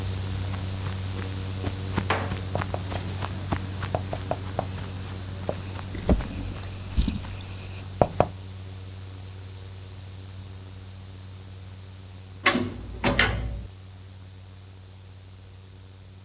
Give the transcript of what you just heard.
(no speech)